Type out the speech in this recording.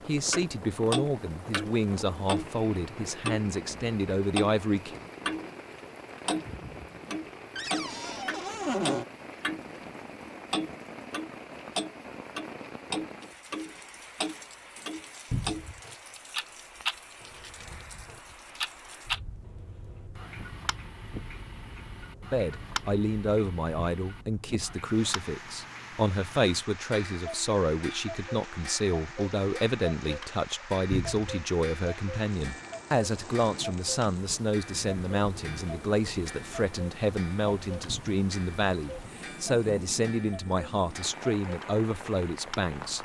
He is seated before an organ. His wings are half folded, his hands extended over the ivory key. Bed, I leaned over my idol and kissed the crucifix. On her face were traces of sorrow which she could not conceal, although evidently touched by the exalted joy of her companion. As at a glance from the sun the snows descend the mountains and the glaciers that threatened heaven melt into streams in the valley, so there descended into my heart a stream that overflowed its banks,